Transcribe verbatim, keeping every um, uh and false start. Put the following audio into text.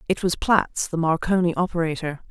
It was Platz, the Marconi operator.